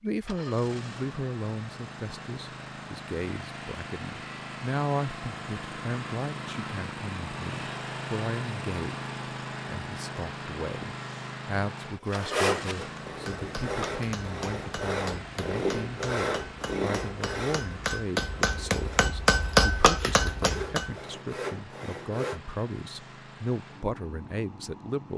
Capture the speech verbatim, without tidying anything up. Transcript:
Leave her alone, leave her alone, said Festus, his gaze blackening. Now I think it, I am glad she can't come with me, for I am engaged. And he stalked away. Paths were grasped over, so that people came and went upon without being heard by the roaring trade with the soldiers, who purchased of them every description of garden produce, milk, butter, and eggs at liberal